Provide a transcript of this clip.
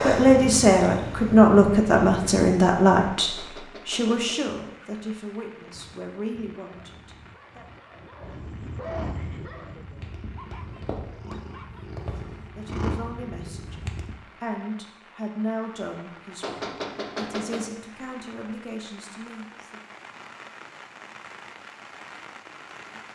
But Lady Sarah could not look at that matter in that light. She was sure that if a witness were really wanted, that he was only messenger, and had now done his work. It is easy to count your obligations to me.